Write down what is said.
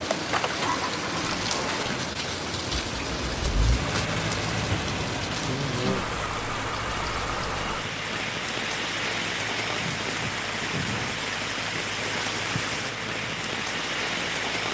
(no speech)